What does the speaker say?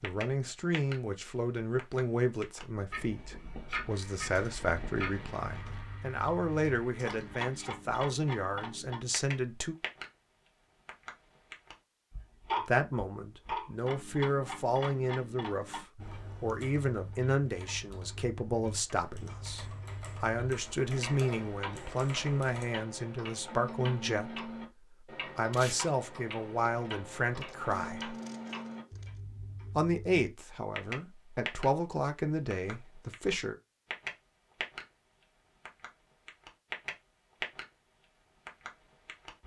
The running stream, which flowed in rippling wavelets at my feet, was the satisfactory reply. An hour later we had advanced 1,000 yards and descended 2. At that moment, no fear of falling in of the roof, or even of inundation, was capable of stopping us. I understood his meaning when, plunging my hands into the sparkling jet, I myself gave a wild and frantic cry. On the 8th, however, at 12 o'clock in the day, the Fisher